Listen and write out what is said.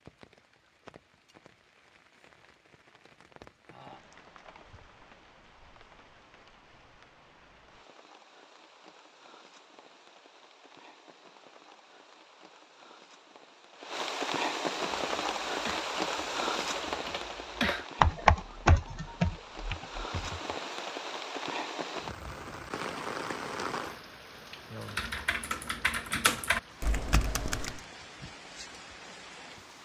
(no speech)